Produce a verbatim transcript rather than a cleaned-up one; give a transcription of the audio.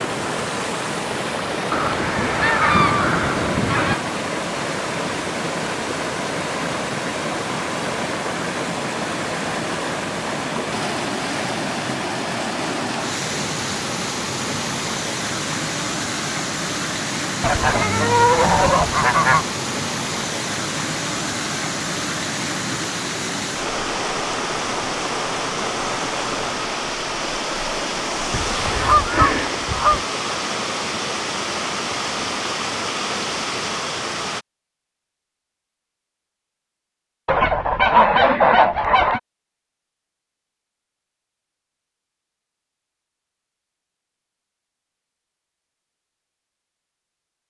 (no speech)